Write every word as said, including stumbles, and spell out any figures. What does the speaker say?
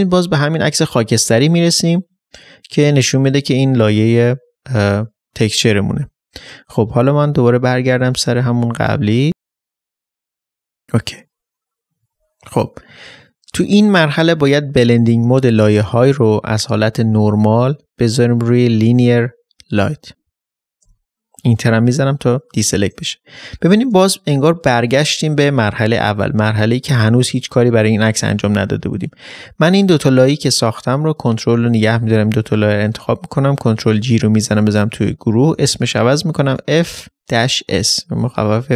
باز به همین عکس خاکستری میرسیم که نشون میده که این لایه تکسچرمونه. خب حالا من دوباره برگردم سر همون قبلی. اوکی. خب تو این مرحله باید بلندینگ مود لایه های رو از حالت نورمال بذاریم روی لینیر لایت. این ترم میزنم تا دیسلکت بشه. ببینیم باز انگار برگشتیم به مرحله اول، مرحله‌ای که هنوز هیچ کاری برای این عکس انجام نداده بودیم. من این دو تا لایه‌ای که ساختم رو کنترل رو نگه می‌دارم، دو تا لایه انتخاب می‌کنم، کنترل جی رو میزنم بزنم توی گروه، اسمش عوض می‌کنم اف اس. مخفف